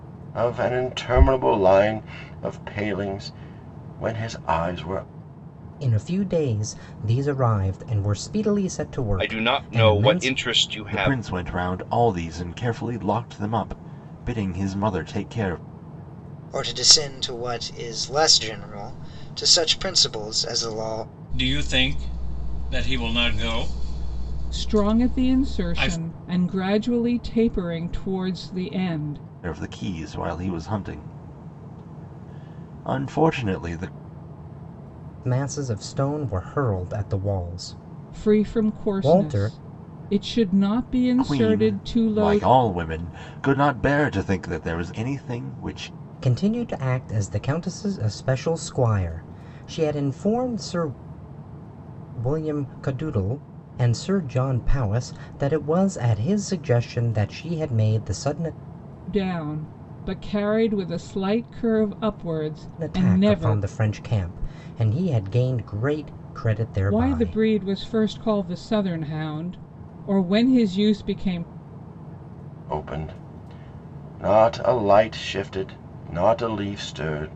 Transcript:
of an interminable line of palings when his eyes were... In a few days, these arrived and were speedily set to work. I do not know what interest you have. The prince went round all these and carefully locked them up, bidding his mother take care of... Or to descend to what is less general, to such principles as the law... Do you think that he will not go? Strong at the insertion and gradually tapering towards the end. ...of the keys while he was hunting. Unfortunately, the masses of stone were hurled at the walls. Free from coarseness. Walter, it should not be inserted too low. Like all women, could not bear to think that there was anything which... continued to act as the Countess's especial squire. She had informed Sir William Cadoodle and Sir John Powys that it was at his suggestion that she had made the sudden down, but carried with a slight curve upwards and never upon the French camp, and he had gained great credit thereby. Why the breed was first called the Southern Hound, or when his use became opened, not a light shifted, not a leaf stirred.